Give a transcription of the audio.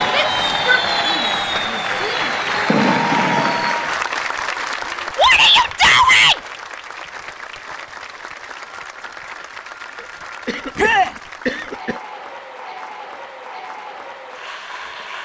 Mr. Penis, you see? What are you doing?